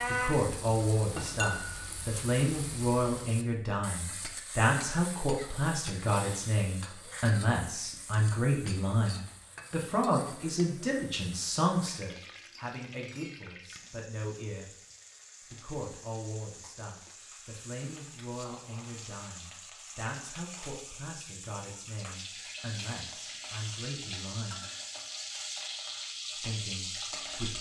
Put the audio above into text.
The court all wore the stuff, the flame of royal anger dying. That's how court plaster got its name, unless I'm greatly lying. The frog is a diligent songster, having a good voice but no ear. The court all wore the stuff, the flame of royal anger dying. That's how court plaster got its name, unless I'm greatly lying. Thinking,